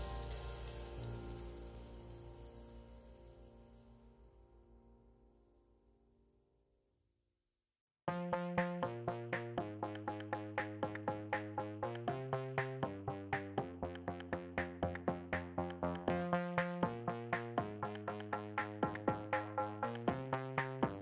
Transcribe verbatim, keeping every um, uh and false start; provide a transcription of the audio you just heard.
(no speech)